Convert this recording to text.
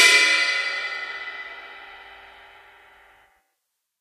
(no speech)